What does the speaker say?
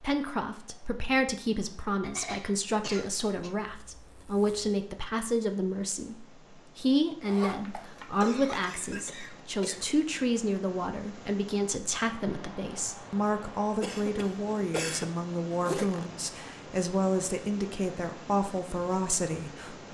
Pencroft prepared to keep his promise by constructing a sort of raft on which to make the passage of the Mersey. He and Ned, armed with axes, chose 2 trees near the water and began to attack them at the base. Mark all the greater warriors among the Warhoons, as well as to indicate their awful ferocity.